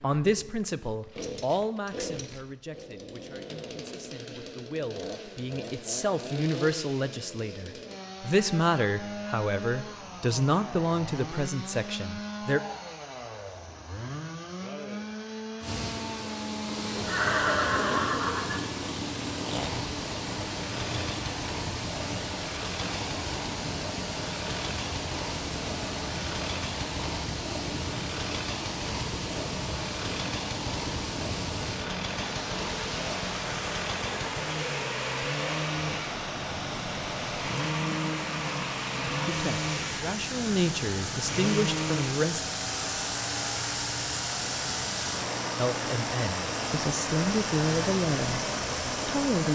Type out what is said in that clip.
On this principle, all maxims are rejected which are inconsistent with the will being itself universal legislator. This matter, however, does not belong to the present section. Rational nature is distinguished from the rest. L and N is a slender girl of 11, taller than